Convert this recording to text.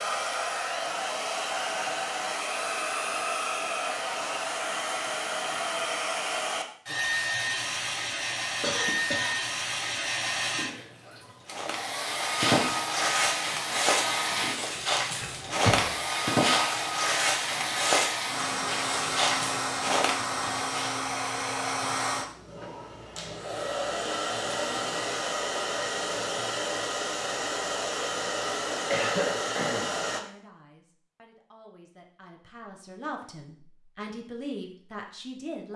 Palliser loved him, and he believed that she did